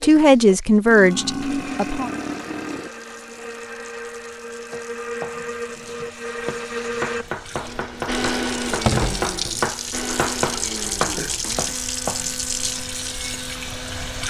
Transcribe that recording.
Two hedges converged upon.